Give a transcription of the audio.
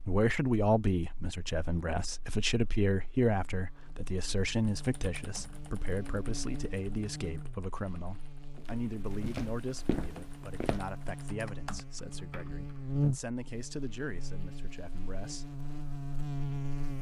Where should we all be, Mr. Chaffanbrass, if it should appear hereafter that the assertion is fictitious, prepared purposely to aid the escape of a criminal? I neither believe nor disbelieve it, but it cannot affect the evidence, said Sir Gregory. Then send the case to the jury, said Mr. Chaffanbrass.